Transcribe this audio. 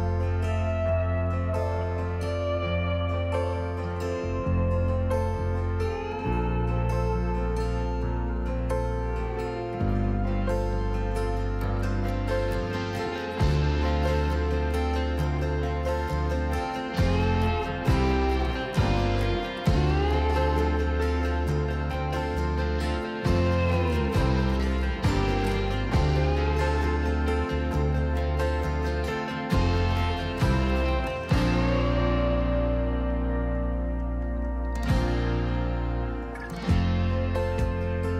(no speech)